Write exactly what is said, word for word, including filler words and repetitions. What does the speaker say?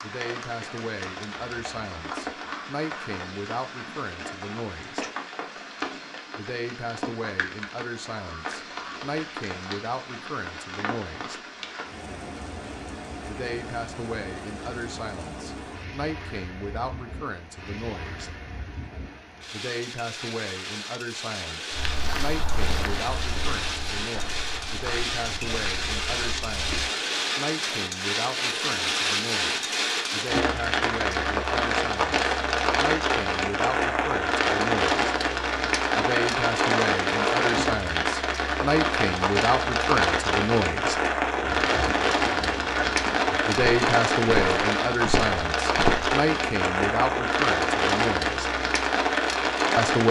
The day passed away in utter silence. Night came without recurrence of the noise. The day passed away in utter silence. Night came without recurrence of the noise. The day passed away in utter silence. Night came without recurrence of the noise. The day passed away in utter silence. Night came without recurrence of the noise. The day passed away in utter silence. Night came without recurrence of the noise. The day passed away in utter silence. Night came without recurrence of the noise. The day passed away in utter silence. Night came without recurrence of the noise. The day passed away in utter silence. Night came without recurrence of the noise. Passed away.